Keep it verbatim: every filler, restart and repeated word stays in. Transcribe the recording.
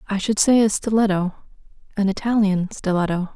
I should say a stiletto, an Italian stiletto.